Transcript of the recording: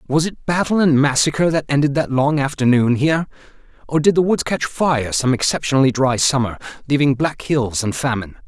Was it battle and massacre that ended that long afternoon here? Or did the woods catch fire some exceptionally dry summer, leaving black hills and famine?